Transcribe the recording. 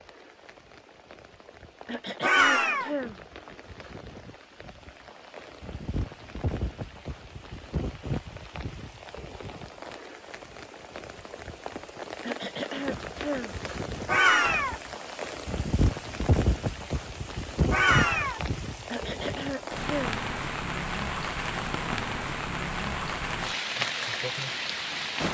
(no speech)